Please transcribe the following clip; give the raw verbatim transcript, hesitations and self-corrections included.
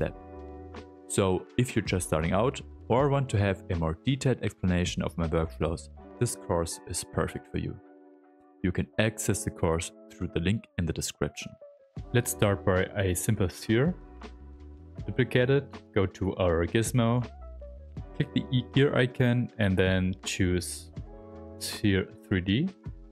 step. So if you're just starting out or want to have a more detailed explanation of my workflows, this course is perfect for you. You can access the course through the link in the description. Let's start by a simple sphere. Duplicate it, go to our gizmo, click the ear icon and then choose Sphere three D.